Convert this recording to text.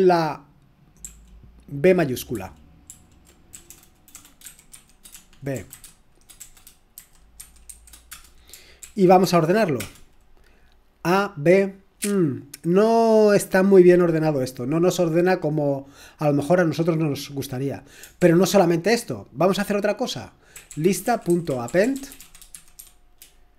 la B mayúscula. B. Y vamos a ordenarlo. A, B. No está muy bien ordenado esto. No nos ordena como a lo mejor a nosotros nos gustaría. Pero no solamente esto. Vamos a hacer otra cosa. Lista.append.